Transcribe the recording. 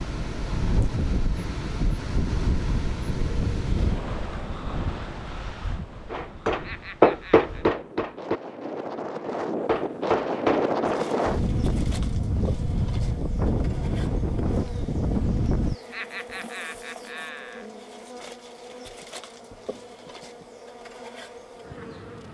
(no speech)